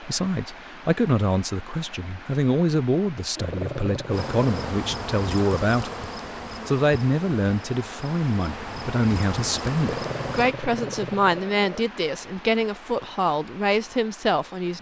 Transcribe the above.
Besides, I could not answer the question, having always abhorred the study of political economy, which tells you all about it, so that I had never learned to define money, but only how to spend it." With great presence of mind the man did this, and getting a foothold, raised himself on his